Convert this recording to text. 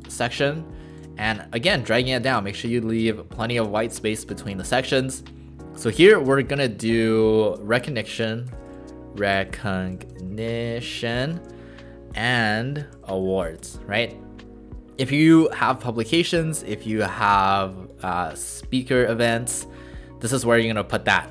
section. And again, dragging it down, make sure you leave plenty of white space between the sections. So here we're gonna do recognition, and awards, right? If you have publications, if you have speaker events, this is where you're gonna put that.